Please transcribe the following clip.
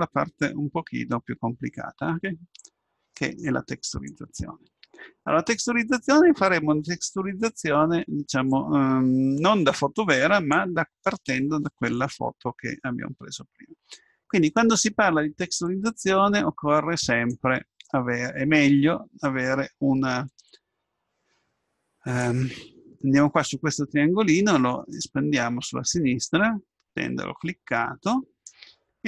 la parte un pochino più complicata, okay? Che è la texturizzazione. Allora, la texturizzazione, faremo una texturizzazione, diciamo, non da foto vera, ma partendo da quella foto che abbiamo preso prima. Quindi, quando si parla di texturizzazione, occorre sempre è meglio avere una... andiamo qua su questo triangolino, lo espandiamo sulla sinistra, tenendolo cliccato,